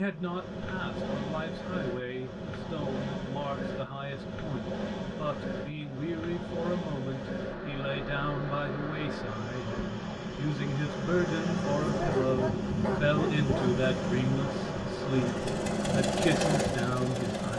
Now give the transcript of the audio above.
had not passed on life's highway, the stone marks the highest point, but being weary for a moment, he lay down by the wayside, and, using his burden for a pillow, fell into that dreamless sleep that kisses down his eyelids.